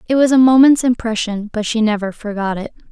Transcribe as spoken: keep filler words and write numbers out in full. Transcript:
It was a moment's impression, but she never forgot it.